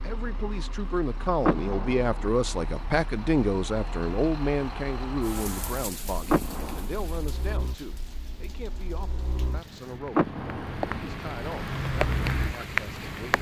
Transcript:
Every police trooper in the colony will be after us like a pack of dingoes after an old man kangaroo when the ground's foggy. And they'll run us down, too. They can't be off the straps in a rope. He's tied on.